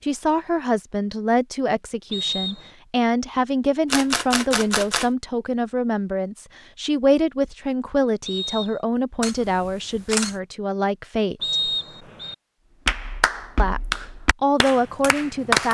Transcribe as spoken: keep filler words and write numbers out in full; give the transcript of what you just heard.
She saw her husband led to execution, and, having given him from the window some token of remembrance, she waited with tranquillity till her own appointed hour should bring her to a like fate. Black. Although according to the fact